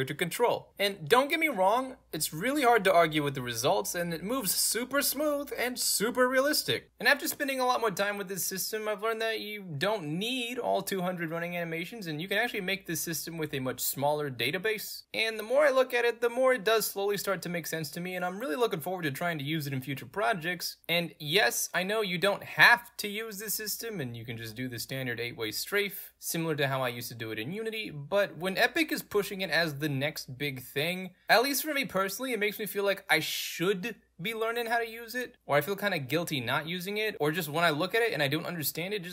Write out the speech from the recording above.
to control. And don't get me wrong, it's really hard to argue with the results, and it moves super smooth and super realistic. And after spending a lot more time with this system, I've learned that you don't need all 200 running animations, and you can actually make this system with a much smaller database. And the more I look at it, the more it does slowly start to make sense to me, and I'm really looking forward to trying to use it in future projects. And yes, I know you don't have to use this system, and you can just do the standard 8-way strafe, similar to how I used to do it in Unity, but when Epic is pushing it as the next big thing, at least for me personally, it makes me feel like I should be learning how to use it, or I feel kind of guilty not using it, or just when I look at it and I don't understand it,